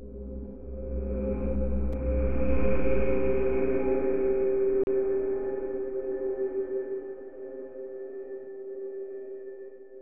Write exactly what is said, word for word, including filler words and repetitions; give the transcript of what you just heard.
(no speech)